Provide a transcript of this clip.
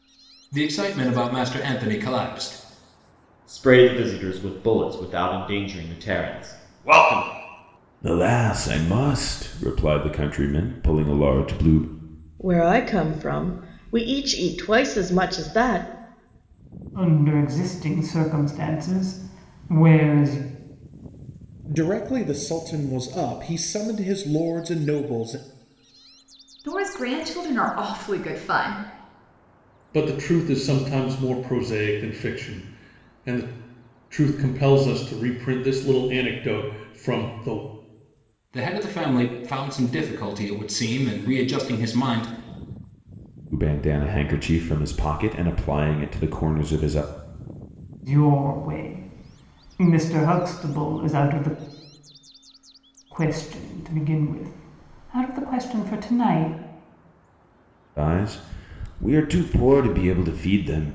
The excitement about Master Anthony collapsed. Spray the visitors with bullets without endangering the Terrans. Welcome! Alas, I must, replied the countryman, pulling a large blue. Where I come from, we each eat twice as much as that. Under existing circumstances, whereas... Directly the Sultan was up, he summoned his lords and nobles. Nora's grandchildren are awfully good fun. But the truth is sometimes more prosaic than fiction, and the truth compels us to reprint this little anecdote from The head of the family found some difficulty, it would seem, in readjusting his mind. Who bandana a handkerchief from his pocket and applying it to the corners of his eye. Your way. Mr. Huxtable is out of the question to begin with. Out of the question for tonight. Guys, we are too poor to be able to feed them.